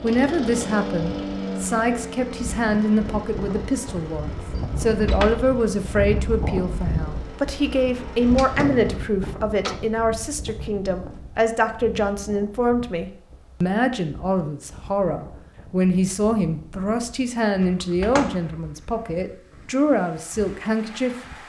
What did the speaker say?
Whenever this happened, Sykes kept his hand in the pocket where the pistol was, so that Oliver was afraid to appeal for help. But he gave a more eminent proof of it in our sister kingdom, as Dr. Johnson informed me. Imagine Oliver's horror when he saw him thrust his hand into the old gentleman's pocket, draw out a silk handkerchief,